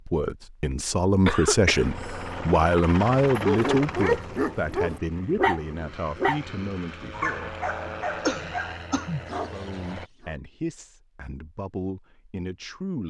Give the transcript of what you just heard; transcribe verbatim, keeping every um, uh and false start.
upwards in solemn procession, while a mild little brook that had been rippling at our feet a moment before foam and hiss and bubble in a true